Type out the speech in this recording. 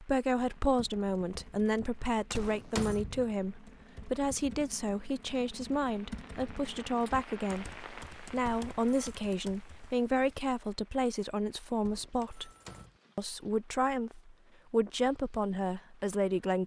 Burgo had paused a moment, and then prepared to rake the money to him. But as he did so, he changed his mind, and pushed it all back again. Now, on this occasion, being very careful to place it on its former spot. Would triumph, would jump upon her, as Lady Glencairn